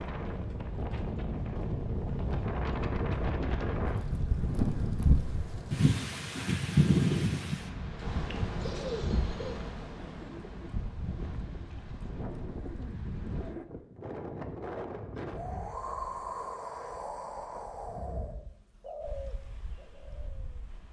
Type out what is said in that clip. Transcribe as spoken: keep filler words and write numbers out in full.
(no speech)